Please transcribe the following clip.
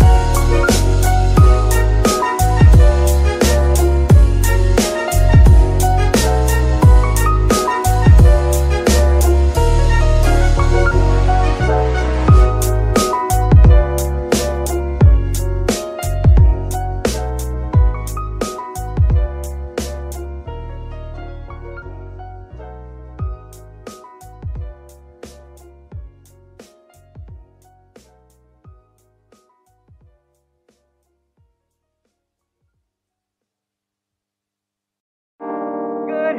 (no speech)